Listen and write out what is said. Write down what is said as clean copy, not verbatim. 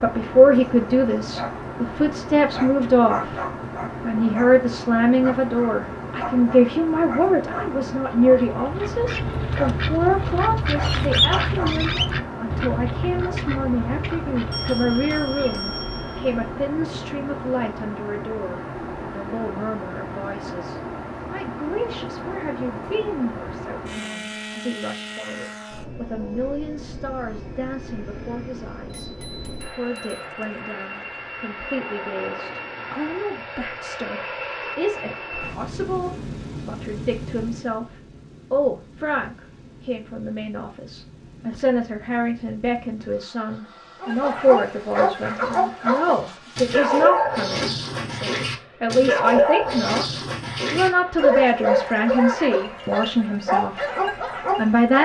But before he could do this, the footsteps moved off, and he heard the slamming of a door. I can give you my word, I was not near the offices from 4 o'clock yesterday afternoon until I came this morning after you from a rear room. Came a thin stream of light under a door, and a low murmur of voices. My gracious, where have you been? burst out the man as he rushed forward, with a million stars dancing before his eyes. Poor Dick went down, completely dazed. Colonel Baxter! Is it possible? Muttered Dick to himself. Oh, Frank, came from the main office, and Senator Harrington beckoned to his son, and all four of the boys went on. No, Dick is not coming. At least I think not. Run up to the bedrooms, Frank, and see, washing himself. And by that